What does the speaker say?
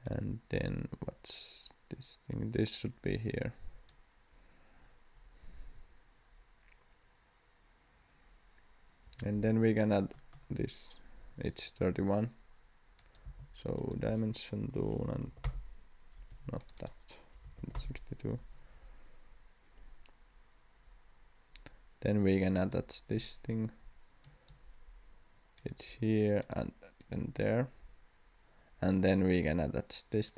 And then what's this thing? This should be here. And then we can add this H31. So dimension tool and not that, 62. Then we can attach this thing. It's here and then there. And then we can attach this